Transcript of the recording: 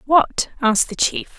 What? asked the chief.